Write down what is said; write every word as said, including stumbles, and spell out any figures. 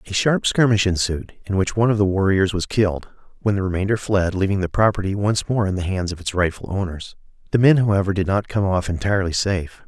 A sharp skirmish ensued, in which one of the warriors was killed, when the remainder fled, leaving the property once more in the hands of its rightful owners. The men, however, did not come off entirely safe.